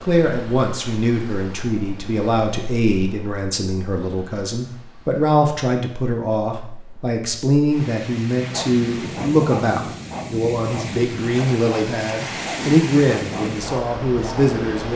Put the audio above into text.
Claire at once renewed her entreaty to be allowed to aid in ransoming her little cousin, but Ralph tried to put her off by explaining that he meant to look about, roll on his big green lily pad, and he grinned when he saw who his visitors were.